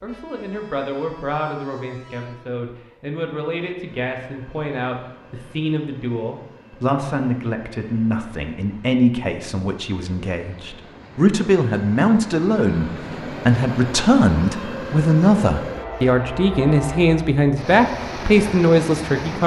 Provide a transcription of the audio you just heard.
Ursula and her brother were proud of the romantic episode and would relate it to guests and point out the scene of the duel. Larsan neglected nothing in any case on which he was engaged. Rouletabille had mounted alone and had returned with another. The Archdeacon, his hands behind his back, paced the noiseless turkey